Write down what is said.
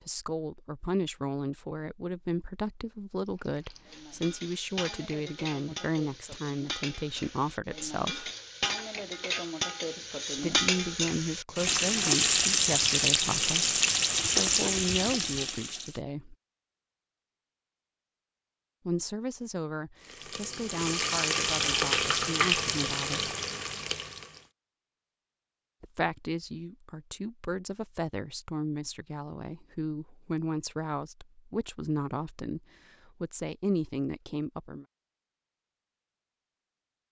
scold or punish Roland for it would have been productive of little good, since he was sure to do it again the very next time the temptation offered itself. The dean began his close residence speech yesterday, Papa. Therefore we know he will preach today. When service is over, just go down as far as the brother's office and ask him about it. The fact is, you are two birds of a feather, stormed Mr. Galloway, who, when once roused, which was not often, would say anything that came uppermost.